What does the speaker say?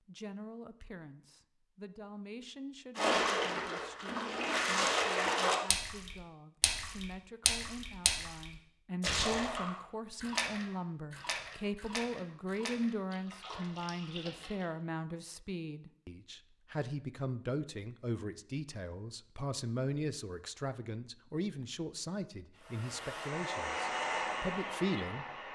General appearance. The Dalmatian should be a strong, muscular, and active dog, symmetrical in outline, and free from coarseness and lumber, capable of great endurance combined with a fair amount of speed. Had he become doting over its details, parsimonious or extravagant, or even short-sighted in his speculations, public feeling,